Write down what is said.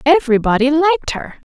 Everybody liked her.